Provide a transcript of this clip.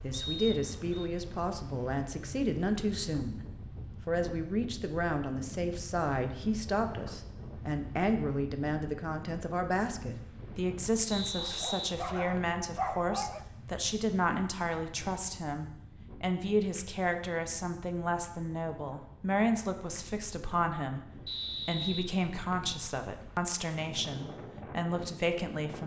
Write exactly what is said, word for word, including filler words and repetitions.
This we did as speedily as possible, and succeeded none too soon. For as we reached the ground on the safe side, he stopped us, and angrily demanded the contents of our basket. The existence of such a fear meant, of course, that she did not entirely trust him, and viewed his character as something less than noble. Marian's look was fixed upon him, and he became conscious of it. Consternation, and looked vacantly from